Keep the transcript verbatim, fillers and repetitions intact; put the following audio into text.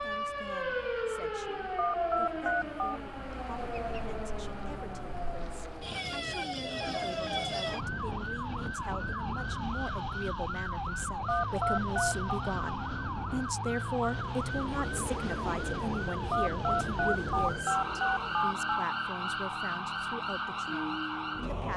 Thanks to him, said she. If that very improbable event should ever take place, I shall merely be able to tell that Bingley may tell in a much more agreeable manner himself. Wickham will soon be gone, and therefore it will not signify to anyone here what he really is. These platforms were found throughout the train. In the